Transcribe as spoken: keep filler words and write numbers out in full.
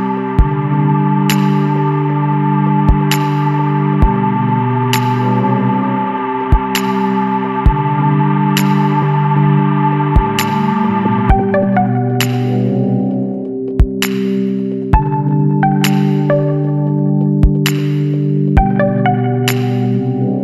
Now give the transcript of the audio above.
(no speech)